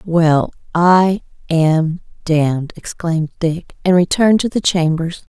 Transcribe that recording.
"Well, I am damned," exclaimed Dick, and returned to the chambers.